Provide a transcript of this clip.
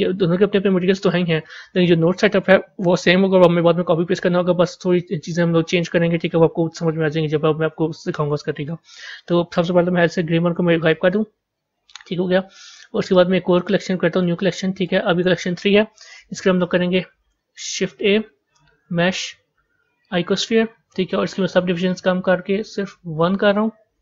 ये दोनों के अपने अपने मटेरियल्स तो हैं ही हैं, लेकिन जो नोट सेटअप है वो सेम होगा, हमें बाद में कॉपी पेस्ट करना होगा, बस थोड़ी चीज़ें हम लोग चेंज करेंगे, ठीक है, वो आपको समझ में आ जाएंगे जब मैं आपको सिखाऊंगा उसका, ठीक है। तो सबसे पहले मैं ऐसे ग्रेमर को मैं गायब कर दूँ, ठीक हो गया। उसके बाद मैं एक और कलेक्शन करता हूँ, न्यू कलेक्शन, ठीक है। अभी कलेक्शन 3 है, इसके हम लोग करेंगे शिफ्ट ए मैश आइकोस्फीयर, ठीक है, और इसकी मैं सब डिविजन काम करके सिर्फ 1 कर रहा हूँ,